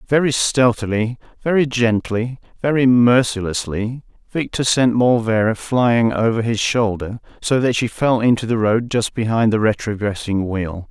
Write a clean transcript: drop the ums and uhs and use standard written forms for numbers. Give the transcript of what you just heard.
Very stealthily, very gently, very mercilessly, Victor sent Morlvera flying over his shoulder so that she fell into the road just behind the retrogressing wheel.